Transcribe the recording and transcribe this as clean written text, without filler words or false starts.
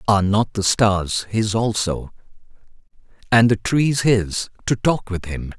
Are not the stars His also, and the trees His to talk with Him?